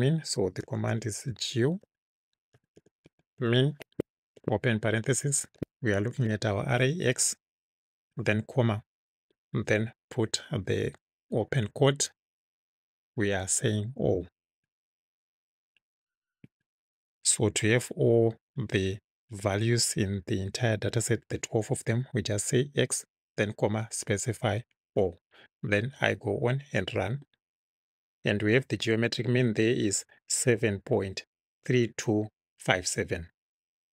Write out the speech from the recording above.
min. So the command is geo min open parenthesis. We are looking at our array X, then comma, then put the open quote. We are saying O. So to have all the values in the entire dataset, the 12 of them, we just say X, then comma, specify O. Then I go on and run. And we have the geometric mean there is 7.3257.